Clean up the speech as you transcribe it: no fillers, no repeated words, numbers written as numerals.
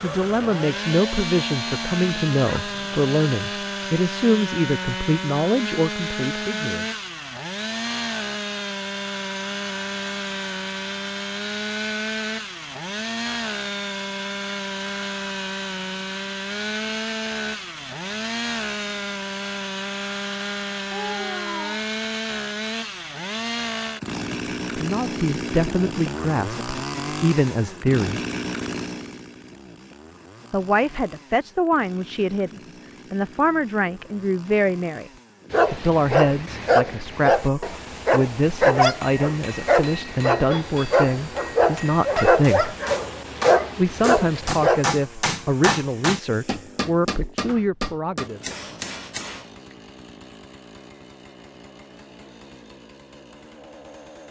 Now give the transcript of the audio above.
The dilemma makes no provision for coming to know, for learning. It assumes either complete knowledge or complete ignorance. Cannot be definitely grasped, even as theory. The wife had to fetch the wine which she had hidden, and the farmer drank and grew very merry. To fill our heads, like a scrapbook, with this and that item as a finished and done-for thing, is not to think. We sometimes talk as if original research were a peculiar prerogative.